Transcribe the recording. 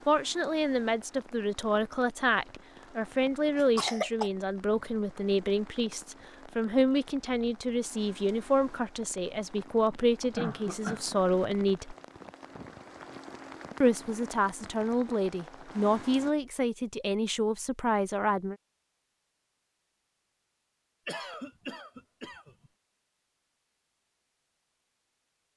Fortunately, in the midst of the rhetorical attack, our friendly relations remained unbroken with the neighbouring priests, from whom we continued to receive uniform courtesy as we cooperated in cases of sorrow and need. Bruce was a taciturn old lady, not easily excited to any show of surprise or admiration.